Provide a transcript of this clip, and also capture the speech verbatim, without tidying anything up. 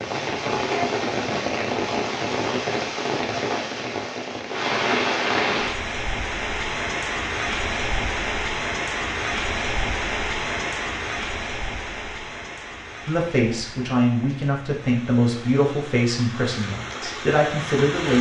The face which I am weak enough to think the most beautiful face in Christendom, did I consider the lady